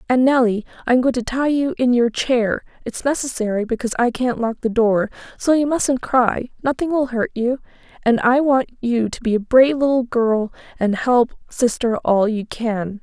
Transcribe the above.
And Nellie, I'm going to tie you in your chair. It's necessary because I can't lock the door, so you mustn't cry. Nothing will hurt you. And I want you to be a brave little girl and help sister all you can.